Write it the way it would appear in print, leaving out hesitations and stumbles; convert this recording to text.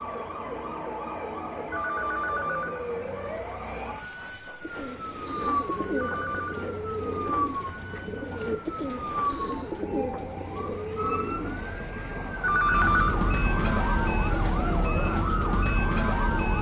(no speech)